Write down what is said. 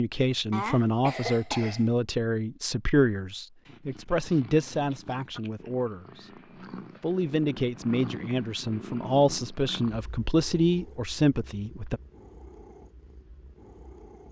communication from an officer to his military superiors, expressing dissatisfaction with orders, fully vindicates Major Anderson from all suspicion of complicity or sympathy with the